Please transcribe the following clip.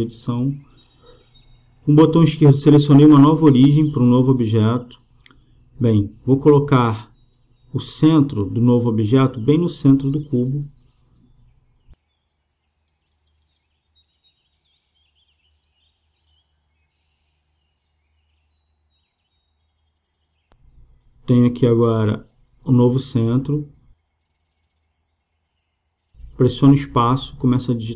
edição. Com o botão esquerdo selecionei uma nova origem para um novo objeto. Bem, vou colocar o centro do novo objeto bem no centro do cubo. Tenho aqui agora o novo centro. Pressiono espaço, começo a digitar